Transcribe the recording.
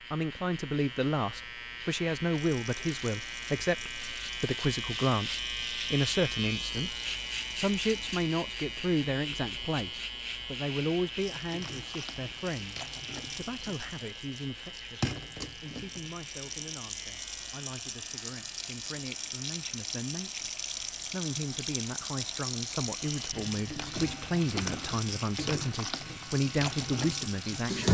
I'm inclined to believe the last, for she has no will but his will, except," with a quizzical glance, "in a certain instance. Some ships may not get through their exact place, but they will always be at hand to assist their friends. Tobacco habit is infectious. In seating myself in an armchair, I lighted a cigarette to him for any explanation of their nature, knowing him to be in that high-strung and somewhat irritable mood which claimed him at times of uncertainty, when he doubted the wisdom of his action.